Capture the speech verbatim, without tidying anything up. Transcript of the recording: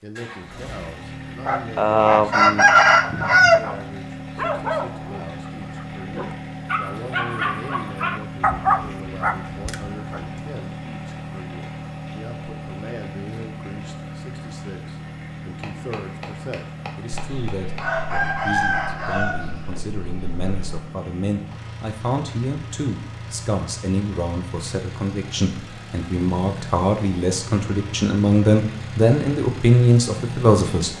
You're looking cows. Um. It is true that I am busy considering the manners of other men. I found here, too, scarce any ground for settled conviction, and remarked hardly less contradiction among them than in the opinions of the philosophers.